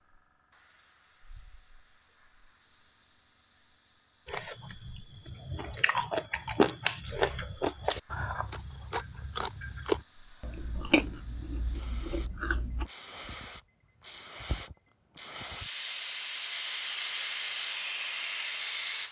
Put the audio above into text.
(no speech)